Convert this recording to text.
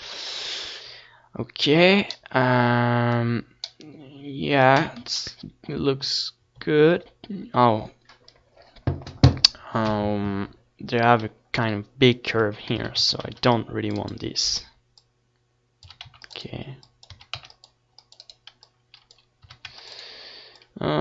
Okay, yeah, it looks good. Oh, they have a kind of big curve here, so I don't really want this. Okay.